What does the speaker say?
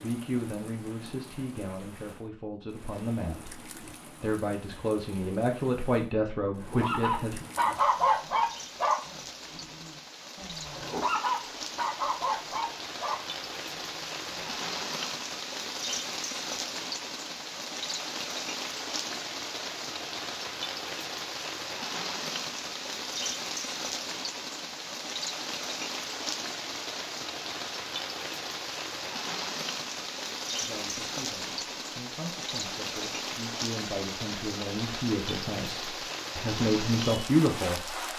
Rikyuu then removes his tea gown and carefully folds it upon the mat, thereby disclosing the immaculate white death robe which it had... invited him to a morning tea at his house, has made himself beautiful